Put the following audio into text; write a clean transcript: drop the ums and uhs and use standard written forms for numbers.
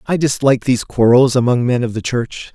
I dislike these quarrels among men of the church.